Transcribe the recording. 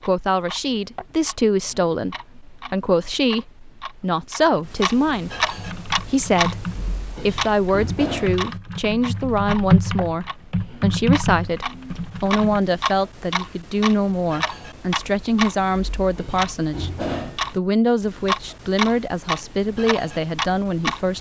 Quoth Al-Rashid, "This too is stolen." And quoth she, "Not so, 'tis mine." He said, "If thy words be true, change the rhyme once more." And she recited. Onawandah felt that he could do no more, and stretching his arms toward the parsonage, the windows of which glimmered as hospitably as they had done when he first